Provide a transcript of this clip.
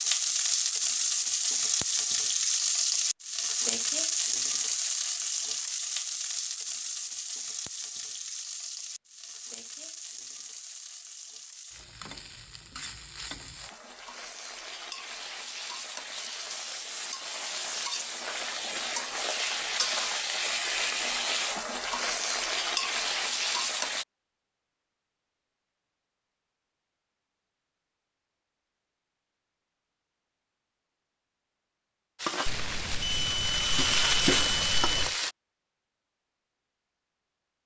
Peki. Peki.